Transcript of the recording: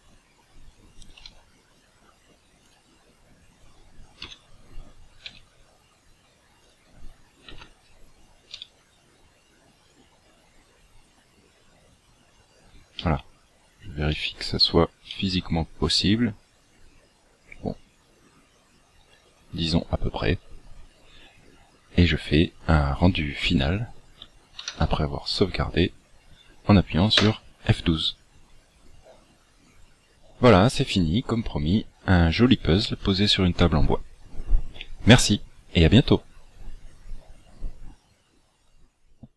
Voilà. Je vérifie que ça soit physiquement possible. Bon. Disons à peu près. Et je fais un rendu final, après avoir sauvegardé, en appuyant sur F12. Voilà, c'est fini, comme promis, un joli puzzle posé sur une table en bois. Merci, et à bientôt.